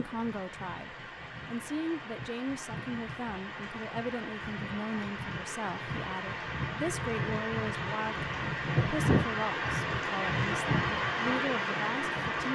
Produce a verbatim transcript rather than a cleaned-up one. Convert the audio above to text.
Congo tribe, and seeing that Jane was sucking her thumb and could evidently think of no name for herself, he added, "This great warrior is Wildcat, Pussy for Rocks, we call it in this land, leader of the vast